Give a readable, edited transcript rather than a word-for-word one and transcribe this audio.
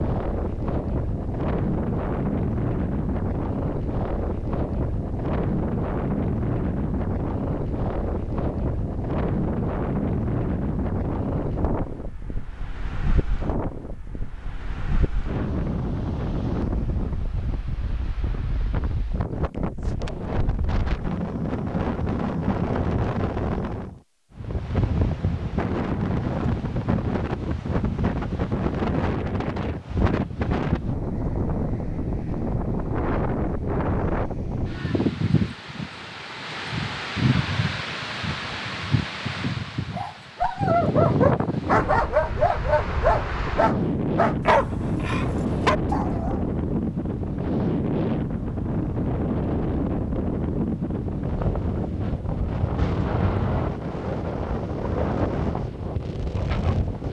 (no speech)